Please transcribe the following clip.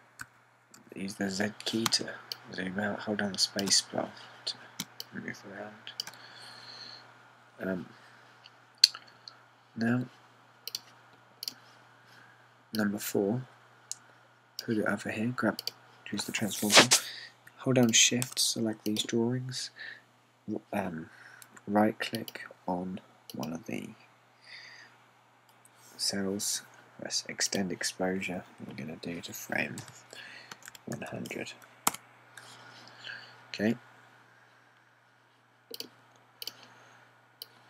Use the Z key to zoom out, hold down the space bar to move around. Now, number 4, put it over here, choose the transform tool, hold down Shift, select these drawings, right click on one of the cells, press extend exposure, we're going to do to frame 100. Okay.